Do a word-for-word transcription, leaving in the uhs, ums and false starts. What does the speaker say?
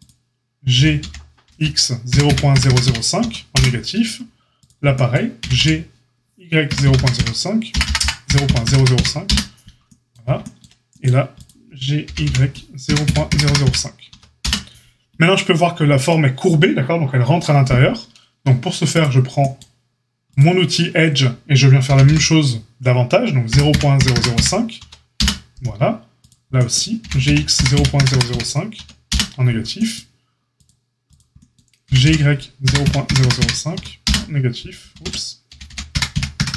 G X zéro point zéro zéro cinq en négatif. Là, pareil, G Y zéro point zéro cinq, zéro point zéro zéro cinq. Voilà. Et là, G Y zéro point zéro zéro cinq. Maintenant, je peux voir que la forme est courbée, d'accord? Donc, elle rentre à l'intérieur. Donc, pour ce faire, je prends mon outil Edge et je viens faire la même chose davantage. Donc, zéro point zéro zéro cinq. Voilà. Là aussi, G X zéro point zéro zéro cinq en négatif. G Y zéro point zéro zéro cinq en négatif. Oups.